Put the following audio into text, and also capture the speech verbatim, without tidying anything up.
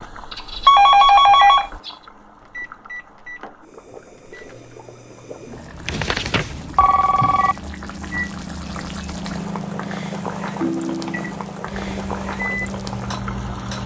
(no speech)